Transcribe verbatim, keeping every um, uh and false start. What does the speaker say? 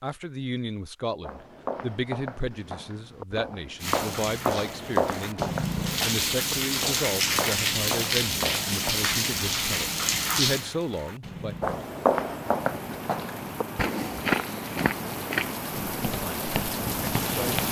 After the union with Scotland, the bigoted prejudices of that nation revived a like spirit in England, and the sectaries resolved to gratify their vengeance in the punishment of this prelate, who had so long, by